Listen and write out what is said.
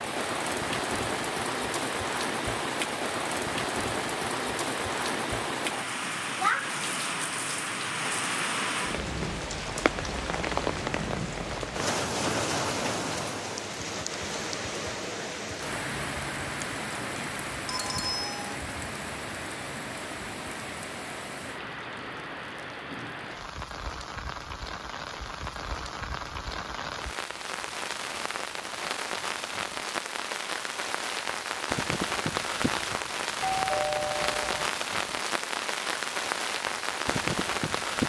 (no speech)